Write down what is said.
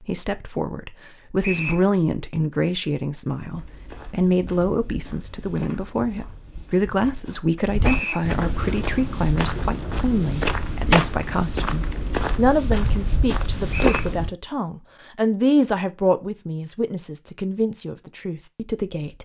He stepped forward, with his brilliant, ingratiating smile, and made low obeisance to the women before him. Through the glasses we could identify our pretty tree climbers quite plainly, at least by costume. None of them can speak to the proof without a tongue, and these I have brought with me as witnesses to convince you of the truth. To the gate,